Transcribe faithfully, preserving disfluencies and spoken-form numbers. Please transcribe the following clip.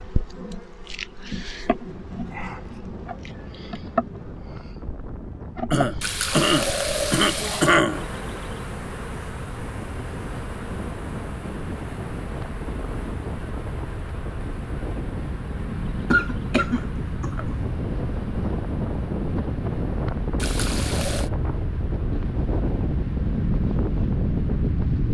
(no speech)